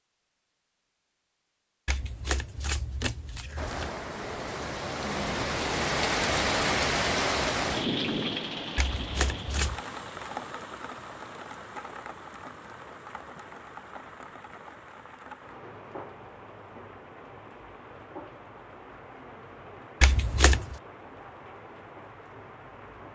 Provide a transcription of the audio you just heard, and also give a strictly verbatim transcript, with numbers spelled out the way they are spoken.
(no speech)